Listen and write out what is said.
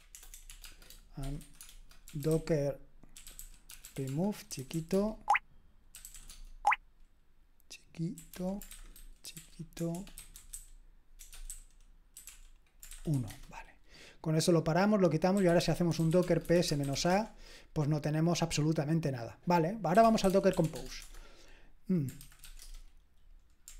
docker remove chiquito chiquito 1, vale. Con eso lo paramos, lo quitamos y ahora si hacemos un docker ps-a, pues no tenemos absolutamente nada. Vale, ahora vamos al docker compose.